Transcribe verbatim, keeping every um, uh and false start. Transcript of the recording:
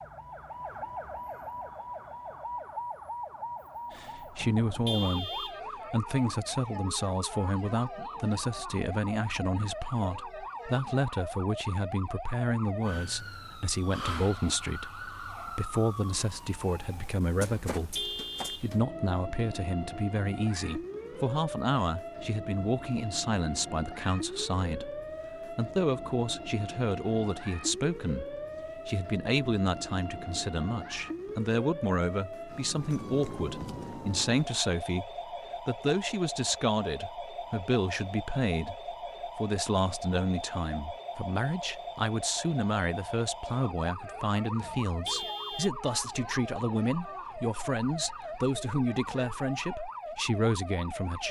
She knew it all, then, and things had settled themselves for him without the necessity of any action on his part. That letter for which he had been preparing the words as he went to Bolton Street, before the necessity for it had become irrevocable, did not now appear to him to be very easy. For half an hour she had been walking in silence by the Count's side, and though of course she had heard all that he had spoken, she had been able in that time to consider much, and there would, moreover, be something awkward in saying to Sophie that though she was discarded, her bill should be paid for this last and only time. For marriage, I would sooner marry the first ploughboy I could find in the fields. Is it thus that you treat other women, your friends, those to whom you declare friendship? She rose again from her chair.